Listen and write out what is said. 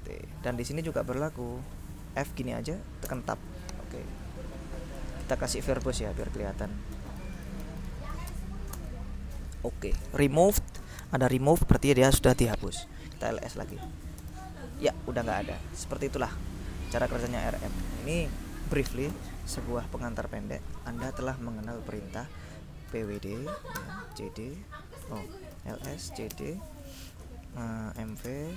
Dan di sini juga berlaku. F gini aja, tekan tab. Oke. Kita kasih verbose ya biar kelihatan. Oke, removed. Ada remove berarti dia sudah dihapus. Kita ls lagi. Ya, udah nggak ada. Seperti itulah cara kerjanya RM. Ini briefly sebuah pengantar pendek. Anda telah mengenal perintah pwd, ya, cd, ls, cd, mv,